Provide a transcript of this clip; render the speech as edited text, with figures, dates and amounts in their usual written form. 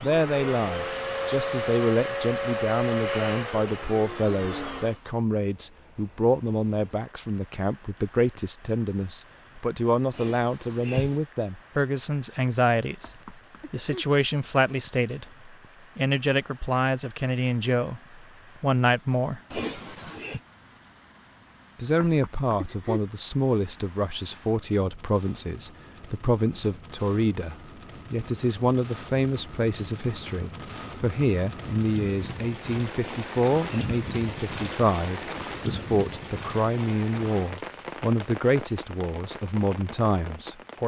There they lie, just as they were let gently down on the ground by the poor fellows, their comrades, who brought them on their backs from the camp with the greatest tenderness, but who are not allowed to remain with them. Ferguson's anxieties. The situation flatly stated. Energetic replies of Kennedy and Joe. One night more. It is only a part of one of the smallest of Russia's 40-odd provinces, the province of Taurida, yet it is one of the famous places of history, for here, in the years 1854 and 1855, was fought the Crimean War, one of the greatest wars of modern times.